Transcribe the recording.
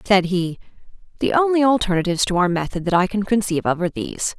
said he. "The only alternatives to our method that I can conceive of are these.